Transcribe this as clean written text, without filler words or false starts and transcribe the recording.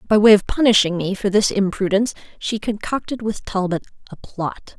By way of punishing me for this imprudence, she concocted with Talbot a plot.